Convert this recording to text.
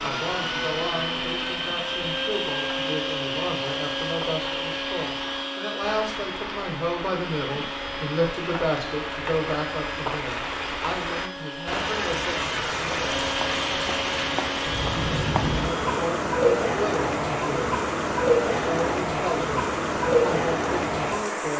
going to go on introduction turbo after my basket was full. And at last I took my hoe by the middle and lifted the basket to go back up the hill. I went with never lifted.